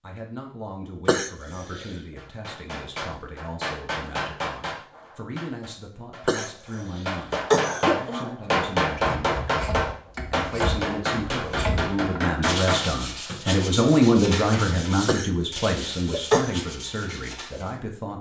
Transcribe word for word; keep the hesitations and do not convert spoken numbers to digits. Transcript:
I had not long to wait for an opportunity of testing this property also of the magic wand. For even as the thought passed through my mind, I actually was imagining walking in and placing in it some pillows for the wounded man to rest on. And it was only when the driver had mounted to his place and was starting for the surgery that I bethought